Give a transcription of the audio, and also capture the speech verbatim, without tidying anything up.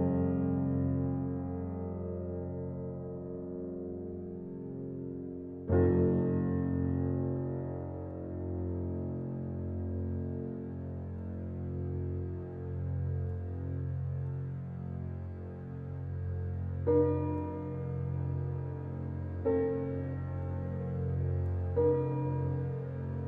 (no speech)